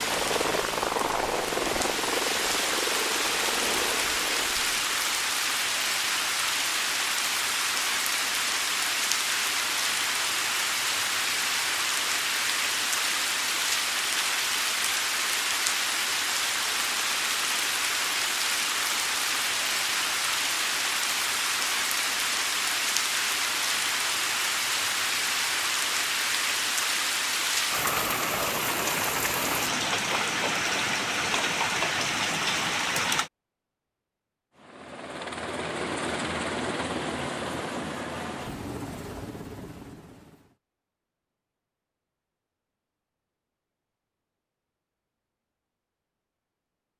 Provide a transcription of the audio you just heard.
(no speech)